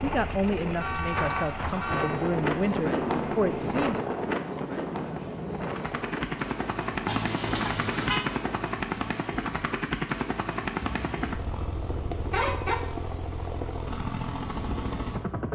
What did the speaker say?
We got only enough to make ourselves comfortable during the winter, for it seems...